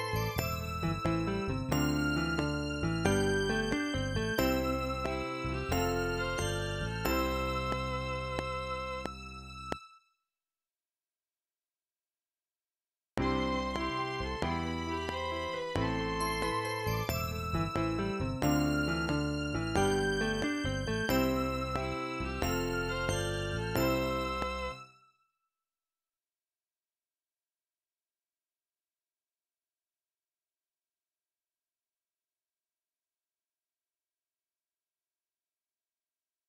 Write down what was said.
(no speech)